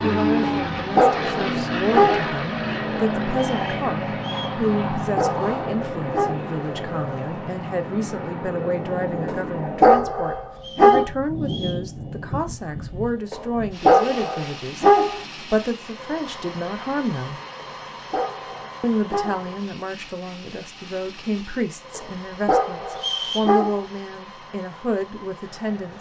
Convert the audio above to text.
Your Honor had the Leicester sheriff swear to him that the peasant Carp, who possessed great influence in the village commune, and had recently been away driving a government transport, had returned with news that the Cossacks were destroying deserted villages, but that the French did not harm them. In the battalion that marched along the dusty road came priests in their vestments, one little old man in a hood with attendants